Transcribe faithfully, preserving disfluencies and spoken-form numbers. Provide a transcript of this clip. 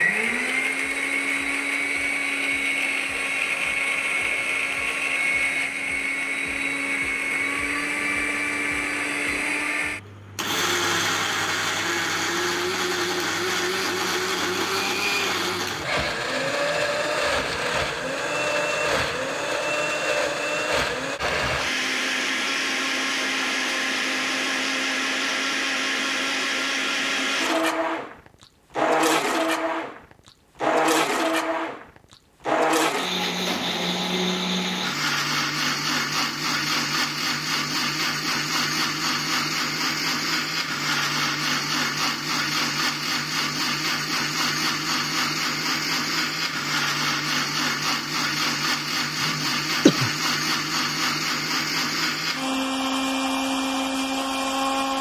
(no speech)